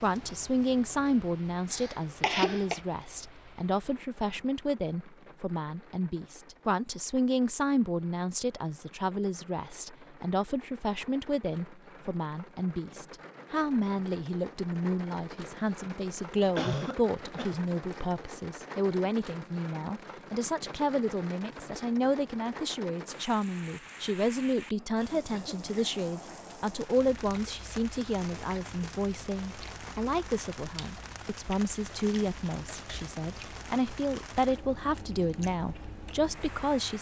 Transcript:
front a swinging signboard announced it as the Traveller's Rest and offered refreshment within for man and beast. Front a swinging signboard announced it as the Traveller's Rest and offered refreshment within for man and beast. How manly he looked in the moonlight, his handsome face aglow with the thought of his noble purposes. They will do anything for me now, and are such clever little mimics that I know they can act the charades charmingly. She resolutely turned her attention to the charades, until all at once she seemed to hear Miss Allison's voice saying, "I like this little hand. Its promises to the utmost," she said, "and I feel that it will have to do it now, just because she's